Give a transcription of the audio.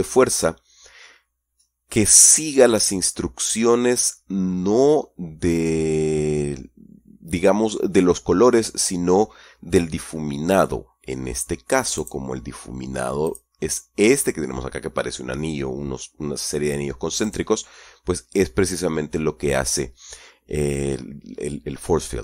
fuerza que siga las instrucciones no de, digamos, de los colores, sino del difuminado. En este caso, como el difuminado es este que tenemos acá, que parece un anillo, una serie de anillos concéntricos, pues es precisamente lo que hace el force field.